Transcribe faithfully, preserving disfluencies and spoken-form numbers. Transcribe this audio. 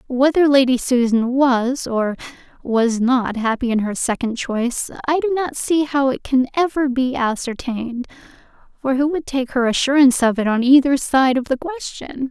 Whether Lady Susan was, or was not, happy in her second choice, I do not see how it can ever be ascertained, for who would take her assurance of it on either side of the question?